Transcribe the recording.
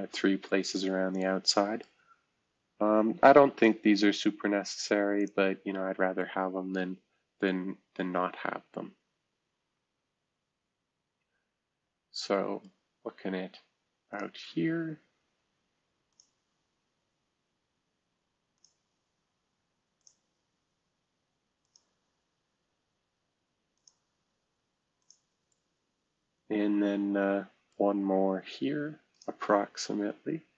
3 places around the outside. I don't think these are super necessary, but I'd rather have them than not have them. So looking at out here, and then one more here, approximately.